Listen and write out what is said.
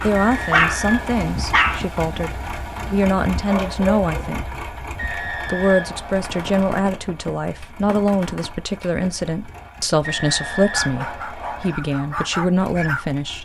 There are things, some things, she faltered, we are not intended to know, I think. The words expressed her general attitude to life, not alone to this particular incident. Selfishness afflicts me, he began, but she would not let him finish.